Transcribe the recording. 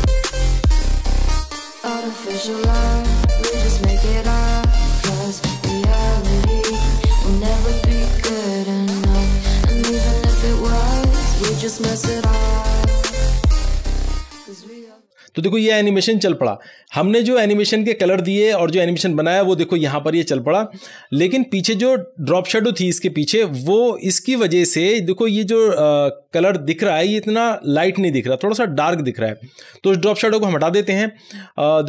Artificial love, we just make it up, 'cause reality will never be good enough. And even if it was, we just mess it up. तो देखो ये animation चल पड़ा, हमने जो animation के colour दिए और जो एनिमेशन बनाया वो देखो यहाँ पर ये चल पड़ा, लेकिन पीछे जो ड्रॉप शेडो थी इसके पीछे, वो इसकी वजह से देखो ये जो कलर दिख रहा है ये इतना लाइट नहीं दिख रहा, थोड़ा सा डार्क दिख रहा है। तो उस ड्रॉप शेडो को हम हटा देते हैं।